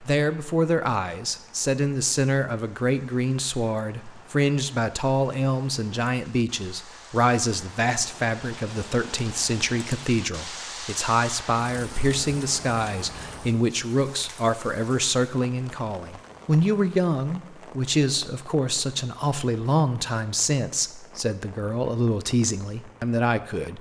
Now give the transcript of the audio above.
There before their eyes, set in the center of a great green sward, fringed by tall elms and giant beeches, rises the vast fabric of the 13th century cathedral, its high spire piercing the skies in which rooks are forever circling and calling. "When you were young, which is, of course, such an awfully long time since," said the girl, a little teasingly, "and that I could.